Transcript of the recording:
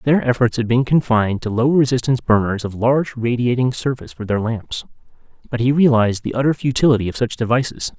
Their efforts had been confined to low-resistance burners of large radiating surface for their lamps. But he realized the utter futility of such devices.